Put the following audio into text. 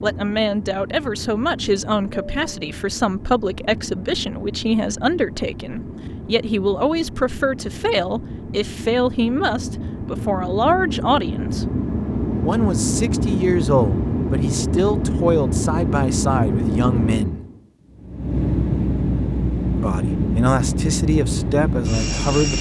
Let a man doubt ever so much his own capacity for some public exhibition which he has undertaken, yet he will always prefer to fail, if fail he must, before a large audience. One was 60 years old, but he still toiled side by side with young men. Body, an elasticity of step as I covered the